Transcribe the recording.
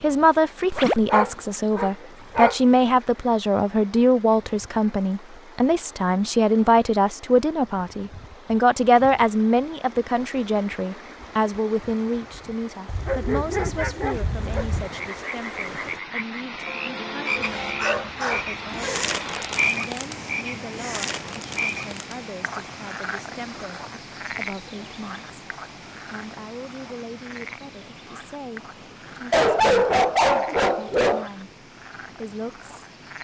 His mother frequently asks us over, that she may have the pleasure of her dear Walter's company, and this time she had invited us to a dinner party, and got together as many of the country gentry as were within reach to meet us. But Moses was free from any such distemper, and lived with the customary and then made the law which concerned others to have the distemper above 8 months. And I will do the lady the credit to say that her husband was a man. His looks,